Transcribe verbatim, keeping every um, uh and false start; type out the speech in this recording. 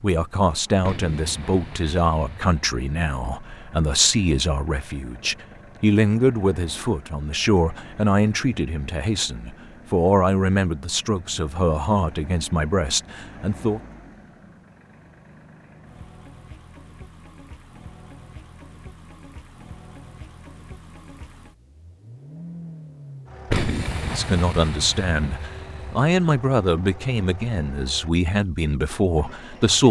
We are cast out, and this boat is our country now, and the sea is our refuge. He lingered with his foot on the shore, and I entreated him to hasten, for I remembered the strokes of her heart against my breast, and thought, cannot understand. I and my brother became again as we had been before. The sword